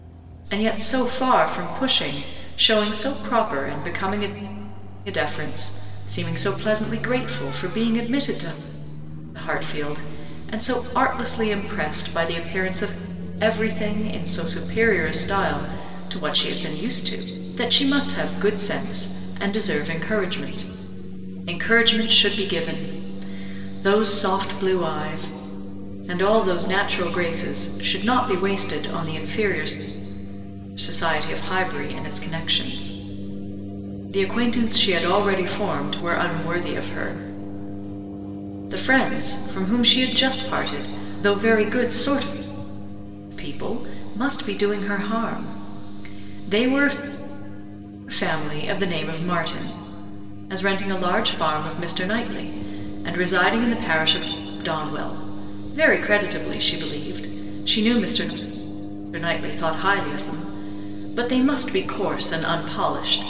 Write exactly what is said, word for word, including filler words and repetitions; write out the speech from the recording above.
and yet so far from pushing, showing so proper and becoming a deference, seeming so pleasantly grateful for being admitted to Hartfield, and so artlessly impressed by the appearance of everything in so superior a style to what she had been used to, that she must have good sense, and deserve encouragement. Encouragement should be given. Those soft blue eyes, and all those natural graces, should not be wasted on the inferior society of Highbury and its connections. The acquaintance she had already formed were unworthy of her. The friends from whom she had just parted, though very good sort of people, must be doing her harm. They were a family of the name of Martin, as renting a large farm of Mister Knightley, and residing in the parish of Donwell. Very creditably, she believed. She knew Mister Knightley thought highly of them, but they must be coarse and unpolished,